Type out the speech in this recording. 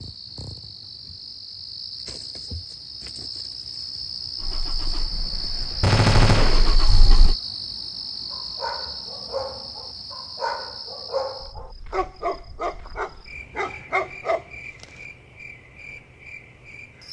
(no speech)